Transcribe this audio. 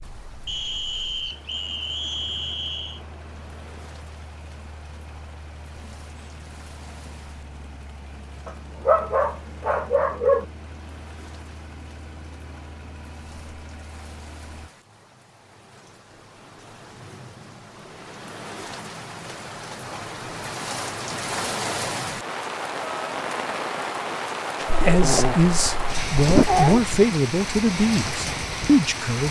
As is, well, more favorable to the bees. Huge curve